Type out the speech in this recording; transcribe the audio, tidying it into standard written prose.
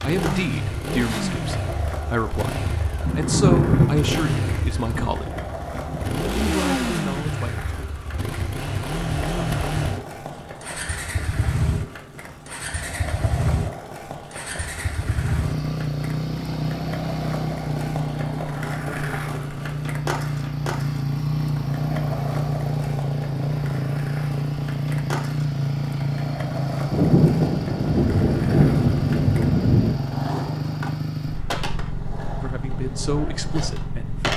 I am indeed, dear Miss Gibson, I replied, and so, I assure you, is my colleague. So explicit and